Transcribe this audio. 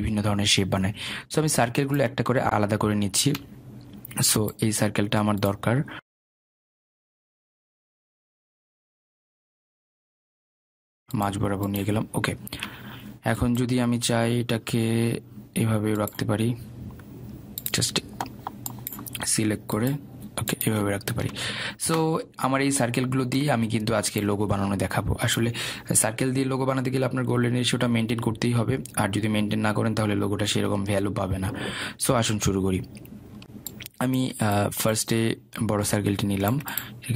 বিভিন্ন ধরনের শেপ বানাই। সো আমি সার্কেলগুলো একটা করে আলাদা করে নিচ্ছি। সো এই সার্কেলটা আমার দরকার। মাঝ বরাবর নিয়ে গেলাম। ওকে, এখন যদি আমি চাই এটাকে এভাবে রাখতে পারি, জাস্ট সিলেক্ট করে ওকে এভাবে রাখতে পারি। সো আমার এই সার্কেলগুলো দিয়ে আমি কিন্তু আজকে লোগো বানানো দেখাবো। আসলে সার্কেল দিয়ে লোগো বানাতে গেলে আপনার গোল্ডেন রেশিওটা মেনটেন করতেই হবে, আর যদি মেনটেন না করেন তাহলে লোগোটা সেরকম ভ্যালু পাবে না। সো আসুন শুরু করি। আমি ফার্স্টে বড় সার্কেলটি নিলাম।